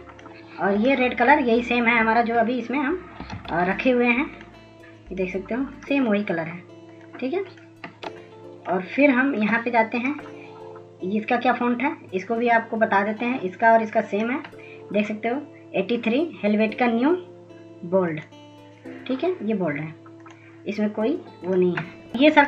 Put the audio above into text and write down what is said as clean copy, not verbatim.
और ये red colour यही सेम है हमारा जो अभी इसमें हम रखे हुए हैं, ये देख सकते हो सेम वही कलर है, ठीक है। और फिर हम यहाँ पे जाते हैं, इसका क्या फ़ॉन्ट है इसको भी आपको बता देते हैं। इसका और इसका सेम है, देख सकते हो 83 हेलवेटिका न्यू बोल्ड, ठीक है, ये बोल्ड है, इसमें कोई वो नहीं है। ये सर